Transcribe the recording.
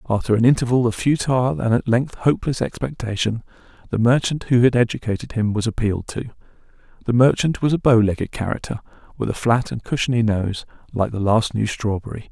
After an interval of futile and at length hopeless expectation, the merchant who had educated him was appealed to. The merchant was a bow-legged character, with a flat and cushiony nose, like the last new strawberry.